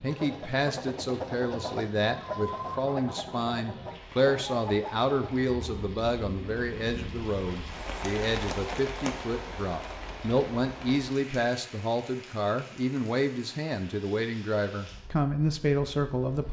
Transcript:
Pinky passed it so carelessly that, with crawling spine, Claire saw the outer wheels of the bug on the very edge of the road, the edge of a 50-foot drop. Milt went easily past the halted car, even waved his hand to the waiting driver. Come in this fatal circle of the